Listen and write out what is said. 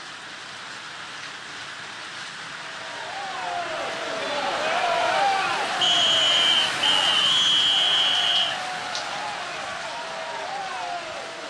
(no speech)